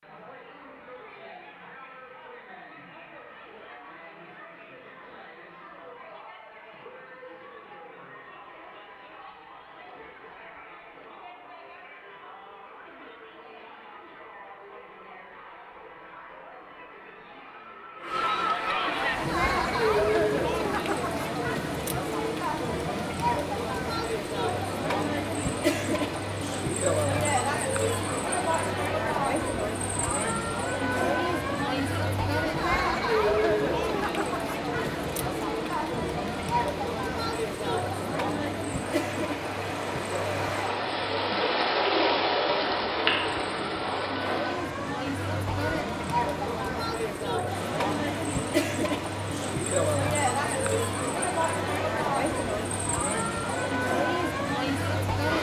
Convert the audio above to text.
(no speech)